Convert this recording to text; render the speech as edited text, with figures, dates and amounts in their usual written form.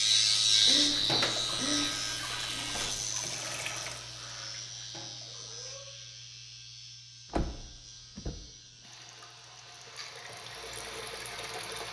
(no speech)